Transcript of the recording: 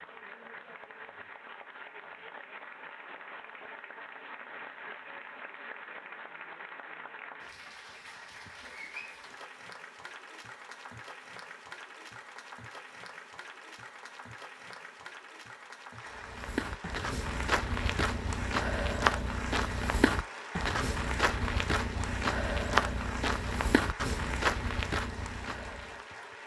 (no speech)